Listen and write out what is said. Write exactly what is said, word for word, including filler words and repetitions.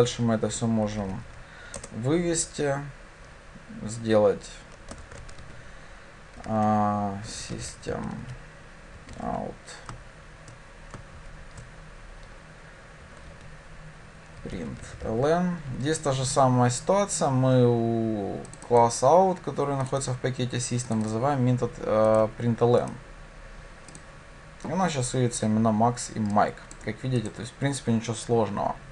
Дальше мы это все можем вывести, сделать uh, system out print ln. Здесь та же самая ситуация. Мы у класса out, который находится в пакете system, вызываем метод uh, println. И у нас сейчас выведется именно Макс и Майк. Как видите, то есть в принципе ничего сложного.